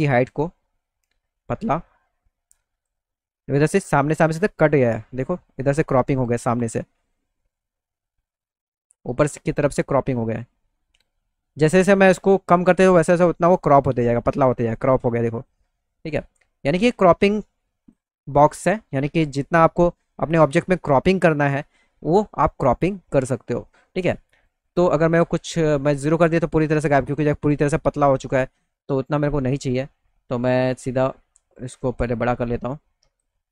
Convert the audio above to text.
की हाइट को पतला, इधर से सामने से कट गया है, देखो इधर से क्रॉपिंग हो गया, सामने से ऊपर की तरफ से क्रॉपिंग हो गया है। जैसे जैसे मैं इसको कम करते हुए वैसे वैसे उतना वो क्रॉप होते जाएगा, पतला होते जाएगा, क्रॉप हो गया देखो, ठीक है। यानी कि क्रॉपिंग बॉक्स है, यानी कि जितना आपको अपने ऑब्जेक्ट में क्रॉपिंग करना है वो आप क्रॉपिंग कर सकते हो, ठीक है। तो अगर मैं मैं 0 कर दिया तो पूरी तरह से गायब, क्योंकि जब पूरी तरह से पतला हो चुका है तो उतना मेरे को नहीं चाहिए। तो मैं सीधा इसको पहले बड़ा कर लेता हूँ,